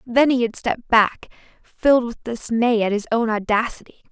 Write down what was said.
Then he had stepped back, filled with dismay at his own audacity.